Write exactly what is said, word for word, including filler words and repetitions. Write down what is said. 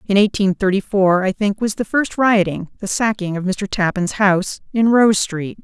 In eighteen thirty-four, I think, was the first rioting, the sacking of Mister Tappan's house in Rose Street.